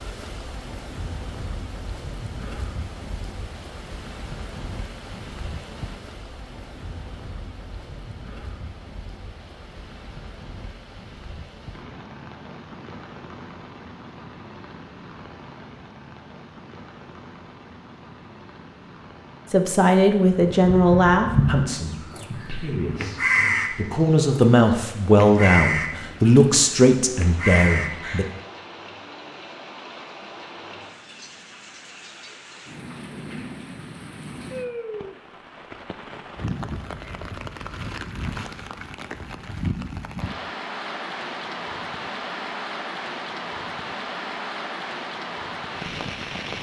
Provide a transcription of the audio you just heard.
Subsided with a general laugh. Handsome, curious. The corners of the mouth well down, the look straight and daring.